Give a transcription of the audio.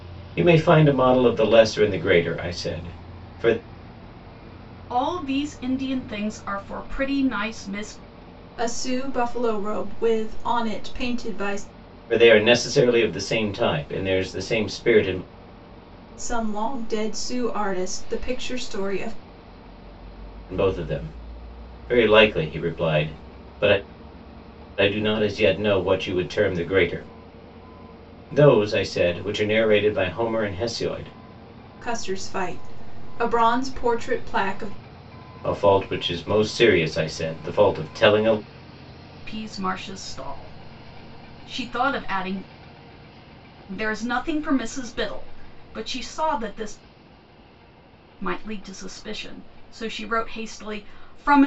You may find a model of the lesser in the greater, I said. All these Indian things are for pretty nice Miss... A Sioux buffalo robe with on it painted by... For they are necessarily of the same type, and there's the same spirit in... Some long-dead Sioux artist, the picture story of... Both of them. Very likely, he replied, but I do not as yet know what you would term the greater. Those, I said, which are narrated by Homer and Hesiod. Custer's fight. A bronze portrait plaque of... A fault which is most serious, I said, the fault of telling a... Pease Marcia's stall. She thought of adding, "There's nothing for Mrs. Biddle," but she saw that this might lead to suspicion, so she wrote hastily, "From